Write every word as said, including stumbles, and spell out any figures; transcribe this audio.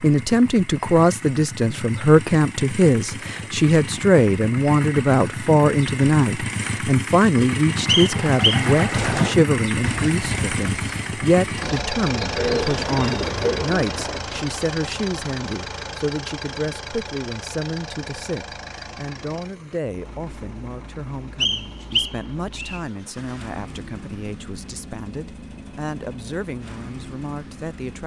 In attempting to cross the distance from her camp to his, she had strayed and wandered about far into the night, and finally reached his cabin wet, shivering, and grief-stricken, yet determined to push onward. Nights, she set her shoes handy so that she could rest quickly when summoned to the sick, and dawn of day often marked her homecoming. He spent much time in Sonoma after Company H was disbanded, and observing ones remarked that the attraction